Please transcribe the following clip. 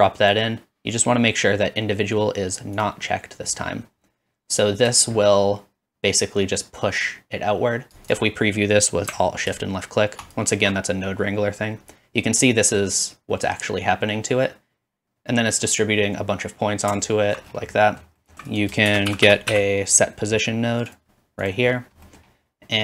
drop that in. You just want to make sure that individual is not checked this time. So this will basically just push it outward. If we preview this with Alt, Shift, and left click, once again, that's a Node Wrangler thing. You can see this is what's actually happening to it. And then it's distributing a bunch of points onto it like that. You can get a set position node right here.